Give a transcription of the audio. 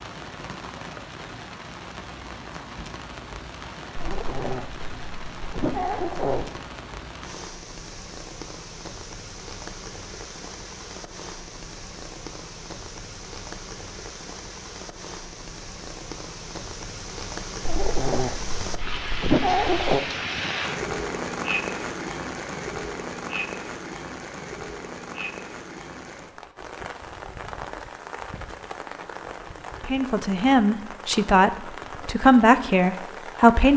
Painful to him, she thought, to come back here. How painful.